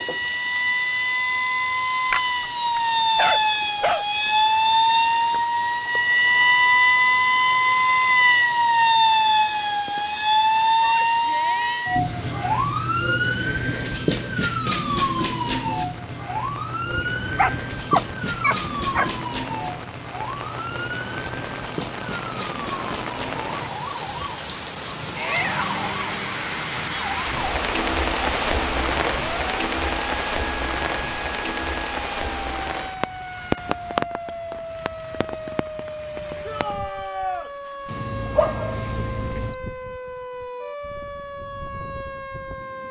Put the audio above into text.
(no speech)